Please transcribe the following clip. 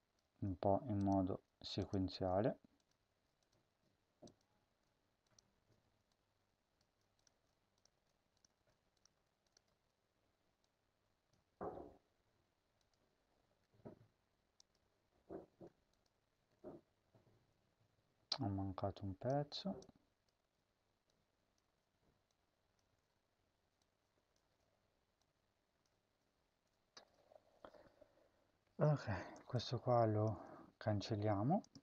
un po' in modo sequenziale. Ho mancato un pezzo. Ok, questo qua lo cancelliamo.